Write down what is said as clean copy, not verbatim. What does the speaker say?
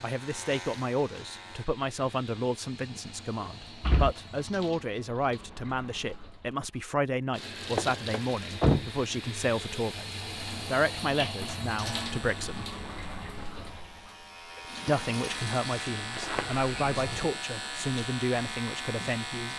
I have this day got my orders to put myself under Lord St. Vincent's command, but as no order is arrived to man the ship, it must be Friday night or Saturday morning before she can sail for Torvald. Direct my letters now to Brixham. Nothing which can hurt my feelings, and I will die by torture sooner than do anything which could offend you.